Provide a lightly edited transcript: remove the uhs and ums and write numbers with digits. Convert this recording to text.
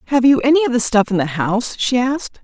"Have you any of the stuff in the house?" she asked.